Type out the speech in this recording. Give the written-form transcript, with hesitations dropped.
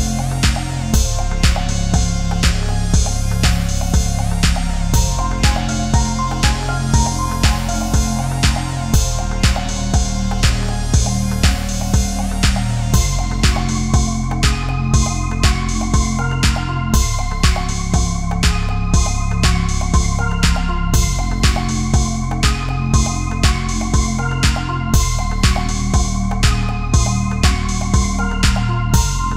(no speech)